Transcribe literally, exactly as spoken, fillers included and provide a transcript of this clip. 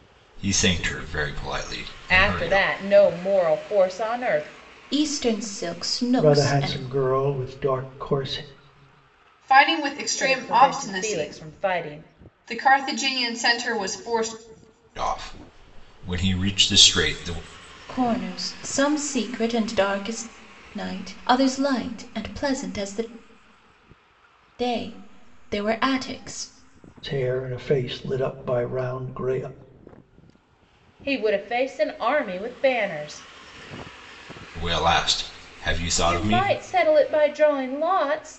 He thanked her very politely. After that, no moral force on earth. Eastern silks, nooks, rather handsome and... girl with dark coarse hair. Fighting with extreme obstinacy. Felix from fighting. The Carthaginian center was forced off. When he reached the strait, the corners, some secret and dark as night, others light and pleasant as the day. There were attics. His hair and a face lit up by round gray. He would have faced an army with banners. Well asked. Have you thought you of me? You might settle it by drawing lots.